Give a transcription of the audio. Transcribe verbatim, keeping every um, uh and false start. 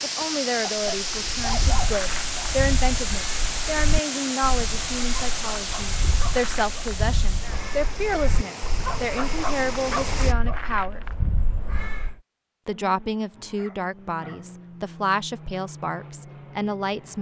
But only their abilities will turn to good. Their inventiveness, their amazing knowledge of human psychology, their self-possession, their fearlessness, their incomparable histrionic power. The dropping of two dark bodies, the flash of pale sparks, and a light